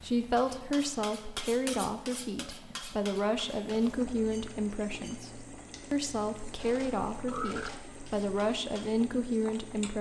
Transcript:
She felt herself carried off her feet by the rush of incoherent impressions.